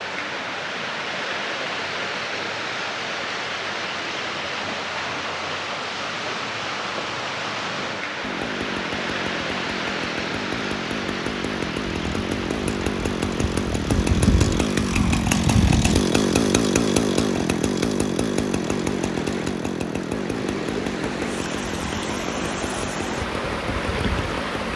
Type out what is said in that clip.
(no speech)